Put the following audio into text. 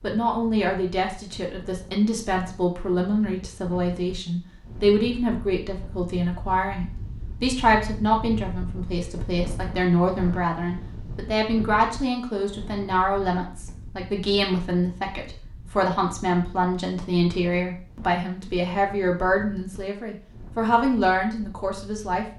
But not only are they destitute of this indispensable preliminary to civilization, they would even have great difficulty in acquiring it. These tribes have not been driven from place to place like their northern brethren, but they have been gradually enclosed within narrow limits, like the game within the thicket, before the huntsmen plunge into the interior, by him to be a heavier burden than slavery, for having learned in the course of his life